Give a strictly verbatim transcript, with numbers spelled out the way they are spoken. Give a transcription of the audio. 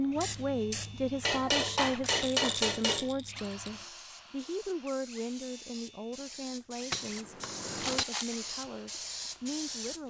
In what ways did his father show his favoritism towards Joseph? The Hebrew word rendered in the older translations, coat of many colors, means literally